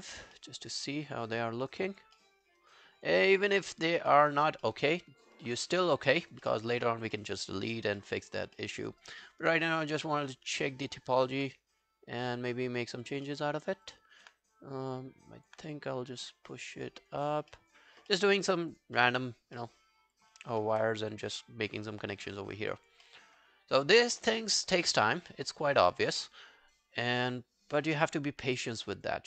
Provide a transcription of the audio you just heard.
just to see how they are looking. Even if they are not okay, you're still okay, because later on we can just delete and fix that issue. Right now I just wanted to check the topology and maybe make some changes out of it. I think I'll just push it up, just doing some random, wires and just making some connections over here. So these things takes time, it's quite obvious, but you have to be patient with that.